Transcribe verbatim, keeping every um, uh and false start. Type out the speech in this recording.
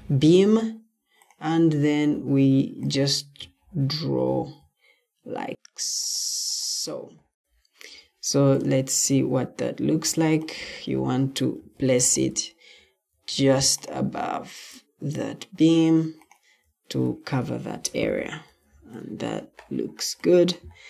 beam, and then we just draw like so. So let's see what that looks like. You want to place it just above that beam to cover that area, and that looks good.